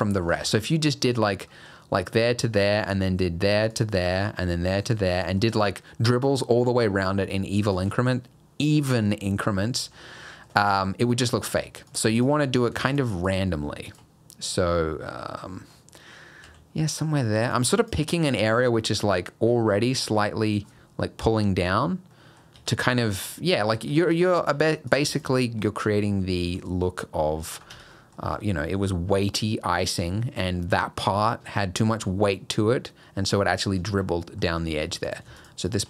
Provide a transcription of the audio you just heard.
from the rest. So if you just did like there to there, and then did there to there, and then there to there, and did like dribbles all the way around it in even increments, it would just look fake. So you want to do it kind of randomly. So yeah, somewhere there. I'm sort of picking an area which is like already slightly like pulling down to kind of, yeah, like basically you're creating the look of, you know, it was weighty icing and that part had too much weight to it, and so it actually dribbled down the edge there. So this